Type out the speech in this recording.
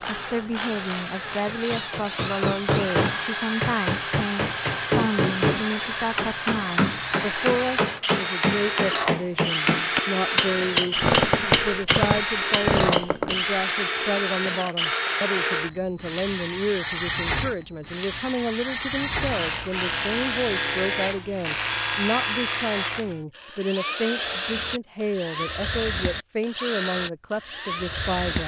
After behaving as badly as possible all day, she sometimes came pounding at night. The forest was a great expedition, not very recent. For the sides had fallen in and grass had sprouted on the bottom. Others had begun to lend an ear to this encouragement and were coming a little to themselves when the same voice broke out again, not this time singing, but in a faint, distant hail that echoed yet fainter among the clefts of this spyglass.